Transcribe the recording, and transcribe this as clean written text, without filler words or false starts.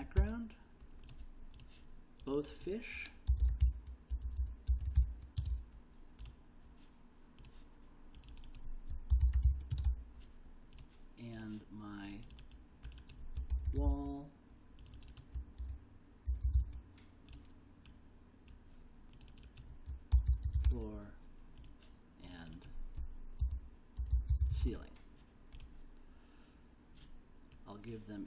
background, both fish. And my wall floor and ceiling. I'll give them